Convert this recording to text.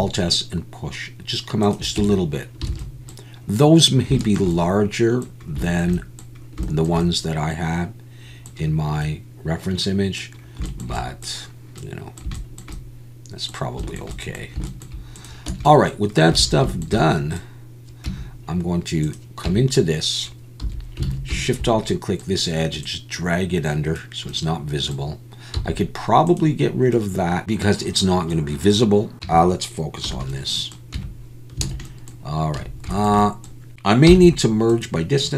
Alt-S and push. Just come out just a little bit. Those may be larger than the ones that I have in my reference image, but, you know, that's probably okay. All right, with that stuff done, I'm going to come into this, Shift-Alt and click this edge and just drag it under so it's not visible. I could probably get rid of that because it's not going to be visible. Let's focus on this. All right. I may need to merge by distance.